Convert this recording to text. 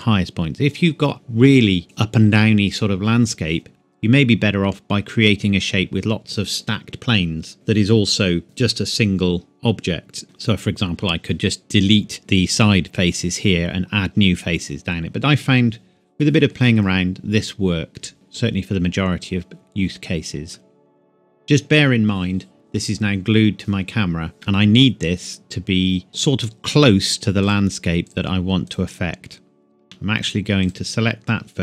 highest points. If you've got really up and downy sort of landscape, you may be better off by creating a shape with lots of stacked planes that is also just a single object. So for example, I could just delete the side faces here and add new faces down it. But I found with a bit of playing around, this worked, certainly for the majority of use cases. Just bear in mind, this is now glued to my camera and I need this to be sort of close to the landscape that I want to affect. I'm actually going to select that first.